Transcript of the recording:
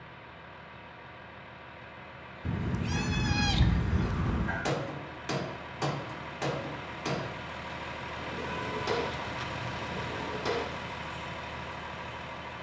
(no speech)